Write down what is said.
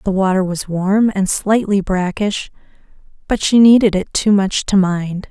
The water was warm and slightly brackish, but she needed it too much to mind.